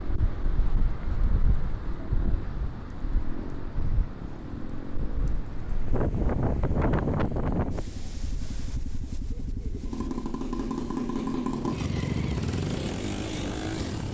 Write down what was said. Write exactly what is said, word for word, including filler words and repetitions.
(no speech)